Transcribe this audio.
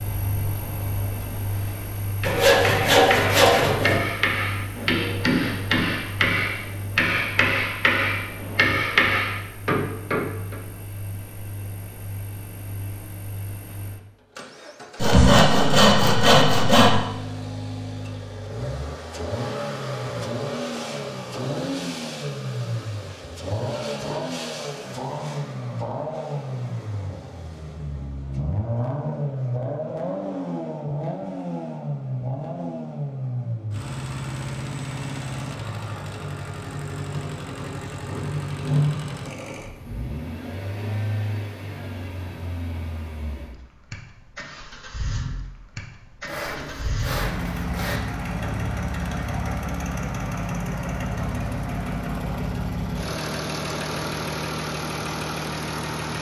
(no speech)